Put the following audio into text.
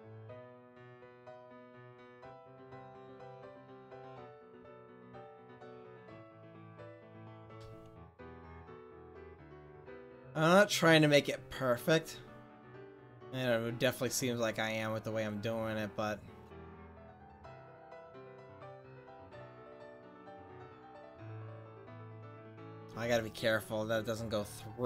I'm not trying to make it perfect. And it definitely seems like I am with the way I'm doing it, but I gotta be careful that it doesn't go through.